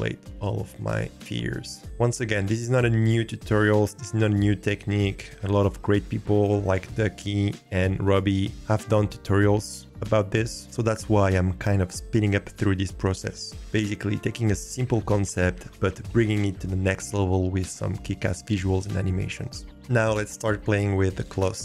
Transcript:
all of my fears. Once again, this is not a new tutorial, this is not a new technique. A lot of great people like Ducky and Robbie have done tutorials about this, so that's why I'm kind of speeding up through this process. Basically taking a simple concept but bringing it to the next level with some kick-ass visuals and animations. Now let's start playing with the close